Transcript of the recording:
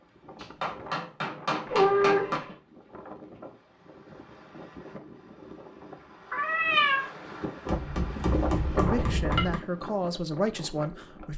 Conviction that her cause was a righteous one